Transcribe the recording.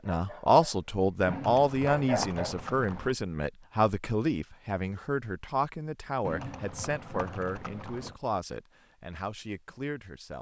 Fitna also told them all the uneasiness of her imprisonment, how the caliph, having heard her talk in the tower, had sent for her into his closet, and how she had cleared herself.